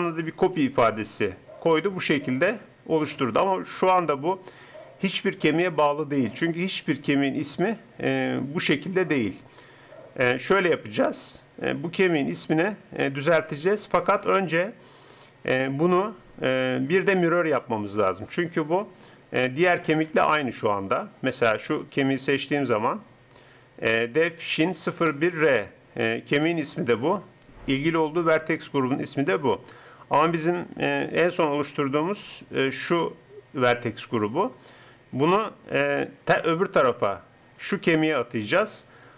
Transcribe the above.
da bir kopya ifadesi koydu. Bu şekilde oluşturdu. Ama şu anda bu hiçbir kemiğe bağlı değil. Çünkü hiçbir kemiğin ismi bu şekilde değil. Şöyle yapacağız. Bu kemiğin ismini düzelteceğiz. Fakat önce bunu bir de mirror yapmamız lazım. Çünkü bu diğer kemikle aynı şu anda. Mesela şu kemiği seçtiğim zaman Defşin 01R kemiğin ismi de bu. İlgili olduğu vertex grubunun ismi de bu. Ama bizim en son oluşturduğumuz şu vertex grubu. Bunu öbür tarafa, şu kemiğe atayacağız.